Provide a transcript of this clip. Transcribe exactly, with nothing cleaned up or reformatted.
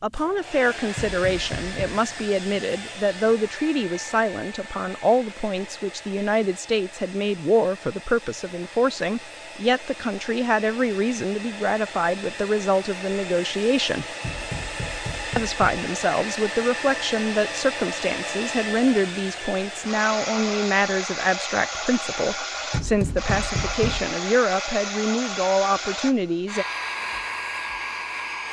Upon a fair consideration, it must be admitted that though the treaty was silent upon all the points which the United States had made war for the purpose of enforcing, yet the country had every reason to be gratified with the result of the negotiation, satisfied themselves with the reflection that circumstances had rendered these points now only matters of abstract principle, since the pacification of Europe had removed all opportunities